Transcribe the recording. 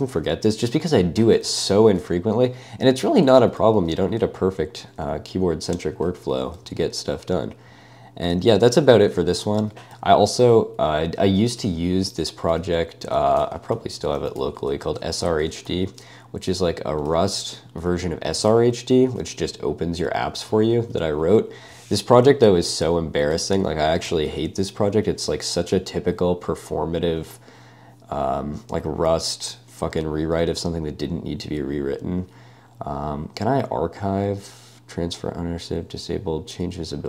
forget this just because I do it so infrequently, and it's really not a problem. You don't need a perfect keyboard-centric workflow to get stuff done. And yeah, that's about it for this one. I also, I used to use this project, I probably still have it locally, called SRHD, which is like a Rust version of SRHD, which just opens your apps for you, that I wrote. This project though is so embarrassing. Like, I actually hate this project. It's like such a typical performative, like Rust fucking rewrite of something that didn't need to be rewritten. Can I archive, transfer ownership, disable, change visibility?